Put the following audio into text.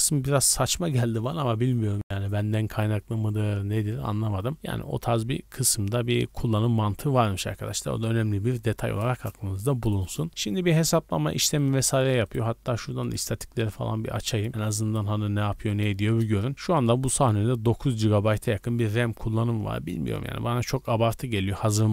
kısmı biraz saçma geldi bana ama bilmiyorum yani benden kaynaklı mıdır nedir anlamadım. Yani o tarz bir kısımda bir kullanım mantığı varmış arkadaşlar. O da önemli bir detay olarak aklınızda bulunsun. Şimdi bir hesaplama işlemi vesaire yapıyor. Hatta şuradan istatikleri falan bir açayım. En azından hani ne yapıyor ne ediyor bir görün. Şu anda bu sahnede 9 GB'a yakın bir RAM kullanım var. Bilmiyorum yani bana çok abartı geliyor. Hazır